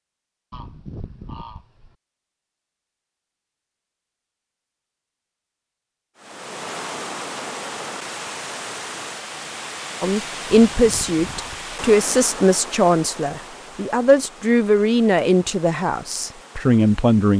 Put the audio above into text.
In pursuit to assist Miss Chancellor. The others drew Verena into the house. Capturing and plundering